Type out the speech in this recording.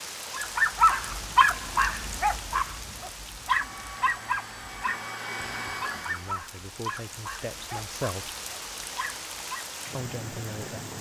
Before taking steps myself, I'll jumping over